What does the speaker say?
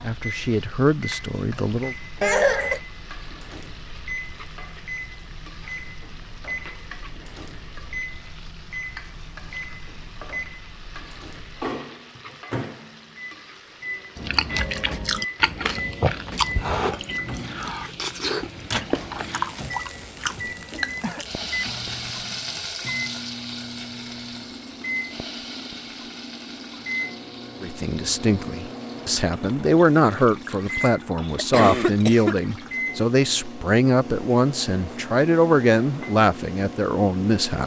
After she had heard the story, the little... everything distinctly. This happened. They were not hurt, for the platform was soft and yielding. So they sprang up at once and tried it over again, laughing at their own mishap.